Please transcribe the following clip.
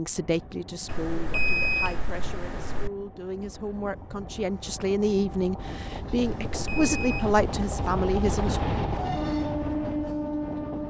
sedately to school, working at high pressure in a school, doing his homework conscientiously in the evening, being exquisitely polite to his family,